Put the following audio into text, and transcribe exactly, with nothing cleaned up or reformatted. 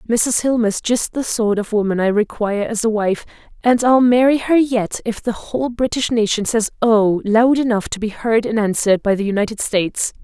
Missus Hilmer's just the sort of woman I require as a wife, and I'll marry her yet if the whole British nation says oh loud enough to be heard and answered by the United States.